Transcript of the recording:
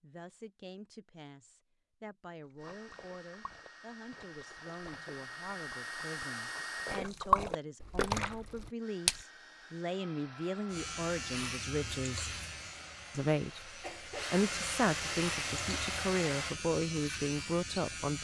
Thus it came to pass that by a royal order the hunter was thrown into a horrible prison, and told that his only hope of release lay in revealing the origin of his riches. Of age, and it is sad to think of the future career of a boy who is being brought up on